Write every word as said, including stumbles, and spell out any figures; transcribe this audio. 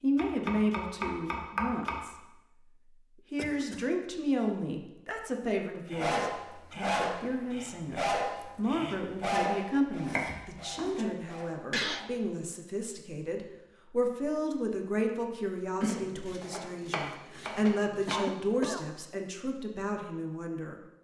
He may have been able to once. Here's Drink to Me Only. That's a favorite of yours. I shall hear him sing it. Margaret will play the accompaniment. The children, however, being less sophisticated, were filled with a grateful curiosity toward the stranger, and left the chill doorsteps and trooped about him in wonder.